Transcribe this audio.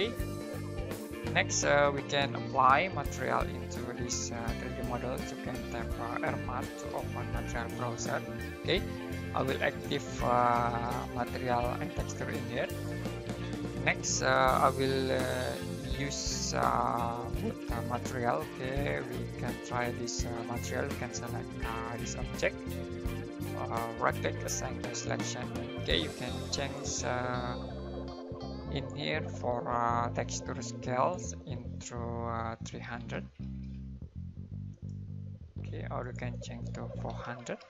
Next, we can apply material into this 3D model. You can tap R Mat to open material browser. Okay, I will active material and texture in here. Next, I will use material. Okay, we can try this material. We can select this object. Right click, assign the selection. Okay, you can change in here for texture scales into 300. Okay, or you can change to 400.